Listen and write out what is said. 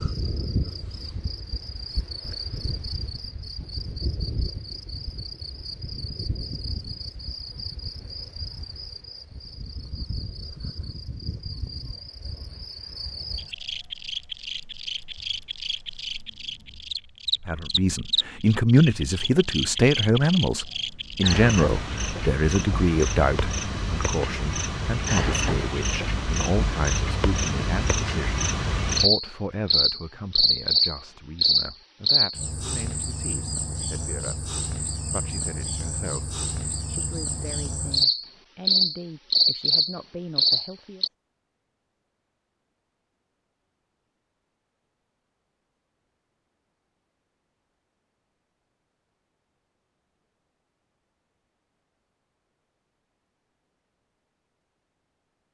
Reason in communities of hitherto stay-at-home animals. In general, there is a degree of doubt and caution and modesty which, in all kinds of scrutiny and decision, ought forever to accompany a just reasoner. That remains to be seen, said Vera, but she said it to herself. She was very thin, and indeed, if she had not been of the healthiest...